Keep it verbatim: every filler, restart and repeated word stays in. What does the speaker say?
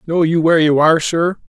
Know you where you are, sir?